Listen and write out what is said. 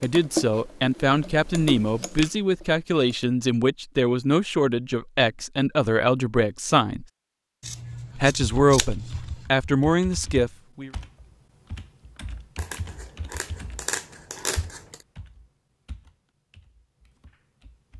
I did so, and found Captain Nemo busy with calculations in which there was no shortage of x and other algebraic signs. Hatches were open. After mooring the skiff,